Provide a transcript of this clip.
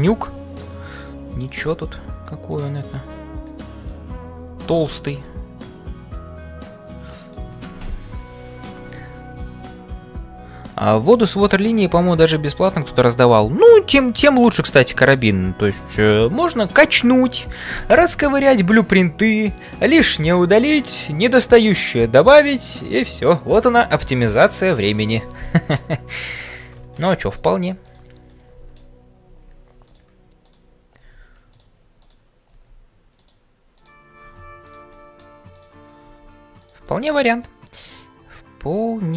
Нюк. Ничего тут. Какой он это? Толстый. А воду с ватерлинии, по-моему, даже бесплатно кто-то раздавал. Ну, тем лучше, кстати, карабин. То есть, можно качнуть, расковырять блюпринты, лишнее удалить, недостающее добавить, и все. Вот она, оптимизация времени. Ну, а что, вполне. Вполне вариант. Вполне.